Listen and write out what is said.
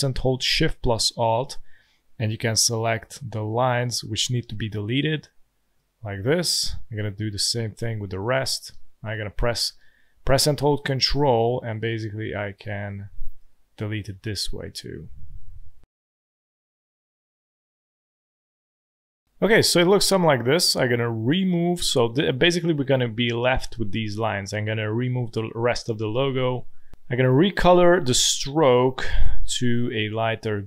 and hold Shift plus Alt, and you can select the lines which need to be deleted like this. I'm gonna do the same thing with the rest. I'm gonna press and hold Control, and basically I can delete it this way too. Okay, so it looks something like this. I'm gonna remove, so basically we're gonna be left with these lines. I'm gonna remove the rest of the logo. I'm gonna recolor the stroke to a lighter